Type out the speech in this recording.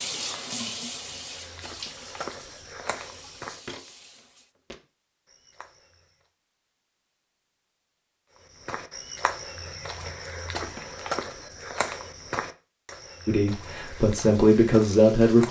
but simply because Zed had